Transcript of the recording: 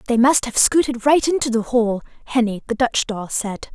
"They must have scooted right into the hall," Henny, the Dutch doll, said.